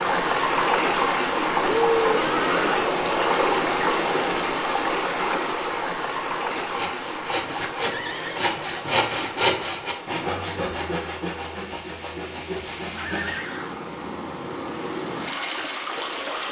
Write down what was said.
(no speech)